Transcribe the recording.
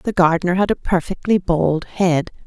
The gardener had a perfectly bald head,